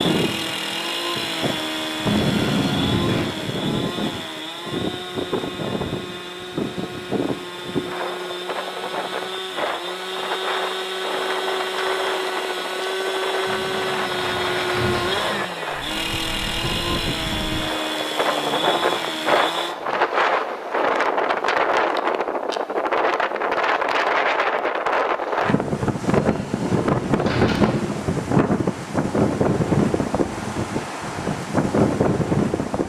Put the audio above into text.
(no speech)